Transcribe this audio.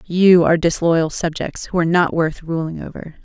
You are disloyal subjects who are not worth ruling over.